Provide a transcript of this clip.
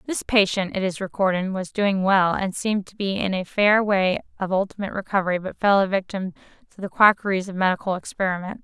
This patient, it is recorded, was doing well and seemed to be in a fair way of ultimate recovery, but fell a victim to the quackeries of medical experiment.